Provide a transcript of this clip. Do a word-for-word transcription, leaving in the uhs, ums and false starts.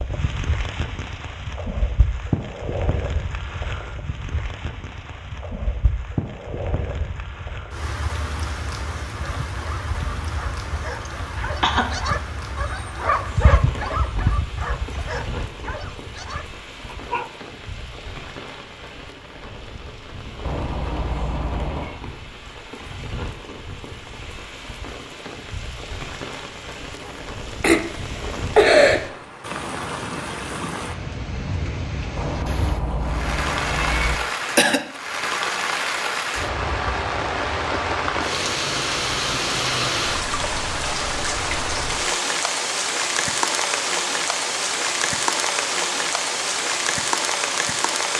(no speech)